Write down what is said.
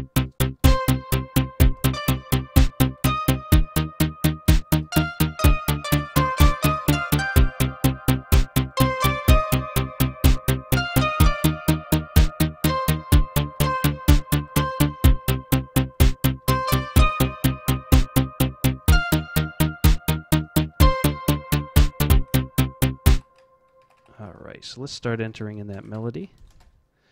So let's start entering in that melody.